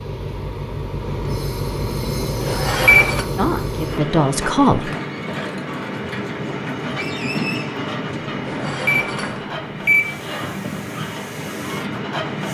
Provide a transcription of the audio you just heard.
Knock if the doll's call.